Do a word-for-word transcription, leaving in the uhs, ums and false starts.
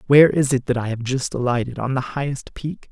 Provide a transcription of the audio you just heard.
Where is it that I have just alighted? On the highest peak?